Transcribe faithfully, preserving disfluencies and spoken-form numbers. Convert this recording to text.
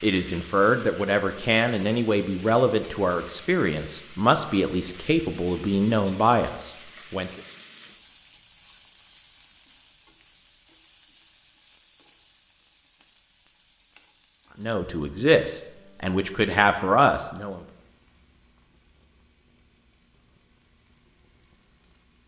It is inferred that whatever can in any way be relevant to our experience must be at least capable of being known by us, whence it know to exist, and which could have for us no importance.